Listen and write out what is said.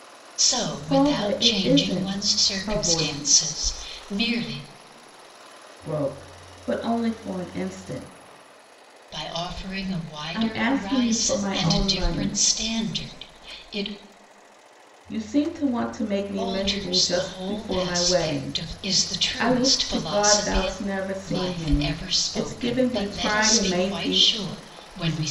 So, without changing one's circumstances, merely broke, but only for an instant. By offering a wider horizon and a different standard, you seem to want to make me miserable just before my wedding. I look to God that I was never seen him. It's given me pride and made me sure when we